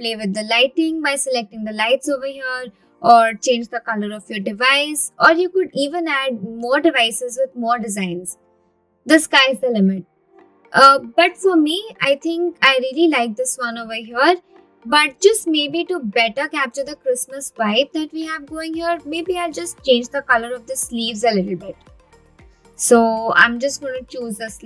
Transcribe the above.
play with the lighting by selecting the lights over here, or change the color of your device, or you could even add more devices with more designs. The sky's the limit. But for me, I think I really like this one over here. But just maybe to better capture the Christmas vibe that we have going here, maybe I'll just change the color of the sleeves a little bit. So I'm just going to choose the sleeves.